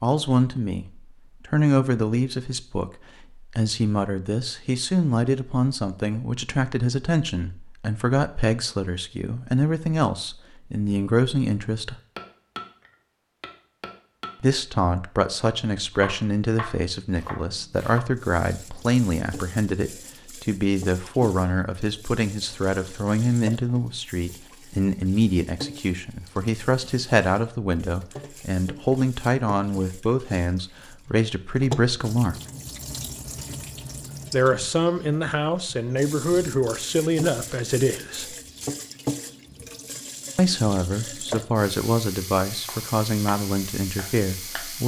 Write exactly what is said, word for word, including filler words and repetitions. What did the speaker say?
All's one to me." Turning over the leaves of his book as he muttered this, he soon lighted upon something which attracted his attention, and forgot Peg Sliderskew and everything else in the engrossing interest. This taunt brought such an expression into the face of Nicholas that Arthur Gride plainly apprehended it to be the forerunner of his putting his threat of throwing him into the street in immediate execution, for he thrust his head out of the window, and, holding tight on with both hands, raised a pretty brisk alarm. "There are some in the house and neighborhood who are silly enough as it is." The device, however, so far as it was a device for causing Madeline to interfere,